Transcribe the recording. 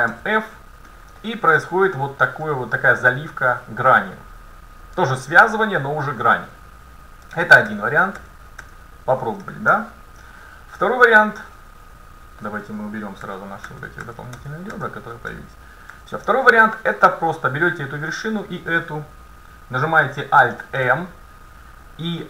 F, и происходит вот такая заливка грани. Тоже связывание, но уже грани. Это один вариант. Попробовали, да? Второй вариант. Давайте мы уберем сразу наши вот эти дополнительные ребра, которые появились. Все. Второй вариант, это просто берете эту вершину и эту, нажимаете Alt-M, и